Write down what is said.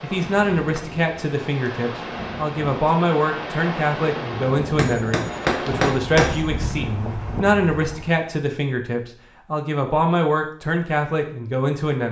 If he's not an aristocrat to the fingertips, I'll give up all my work, turn Catholic, and go into a nunnery, which will distress you exceedingly. Not an aristocrat to the fingertips, I'll give up all my work, turn Catholic, and go into a nunnery.